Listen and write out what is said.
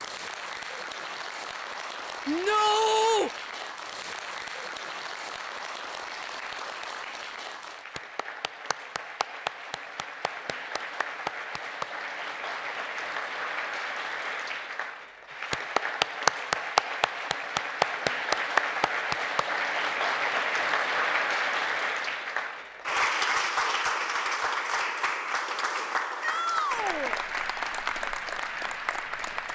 No!